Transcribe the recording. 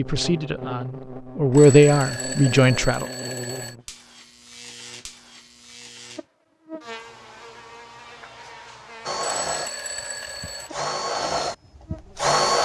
proceeded on, or where they are, rejoined Traddle.